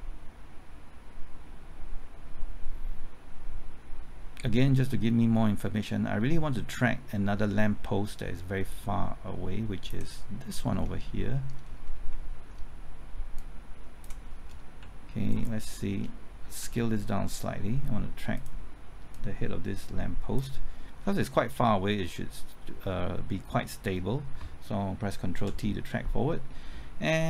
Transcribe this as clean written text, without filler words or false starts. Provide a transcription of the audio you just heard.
Again, just to give me more information, I really want to track another lamp post that is very far away, which is this one over here. Okay, let's see, scale this down slightly. I want to track the head of this lamp post. Because it's quite far away, it should be quite stable. So I'll press Ctrl T to track forward. And